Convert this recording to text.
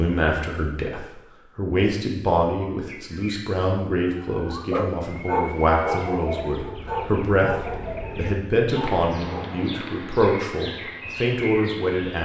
After her death, her wasted body with its loose brown grave clothes giving off an odor of wax and rosewood, her breath that had bent upon him, mute, reproachful, a faint odor of wetted